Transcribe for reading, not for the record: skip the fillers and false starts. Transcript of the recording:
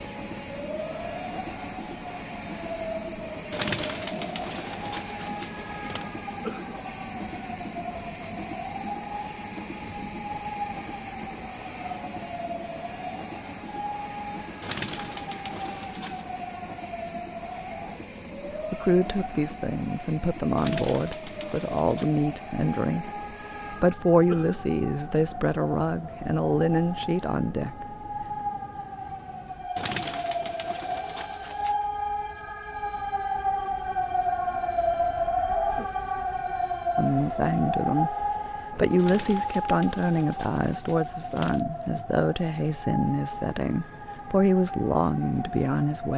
The crew took these things and put them on board with all the meat and drink. But for Ulysses they spread a rug and a linen sheet on deck. And sang to them. But Ulysses kept on turning his eyes towards the sun, as though to hasten his setting, for he was longing to be on his way.